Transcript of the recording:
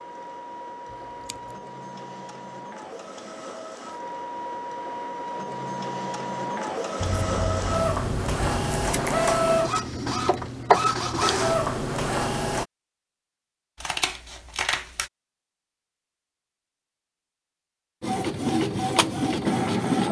(no speech)